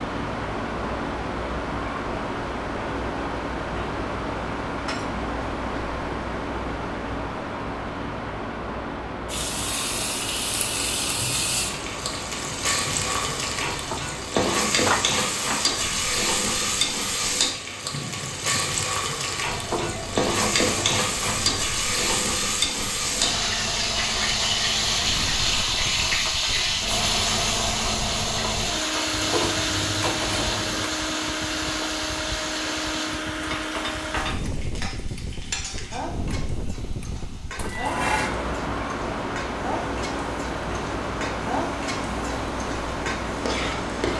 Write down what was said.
(no speech)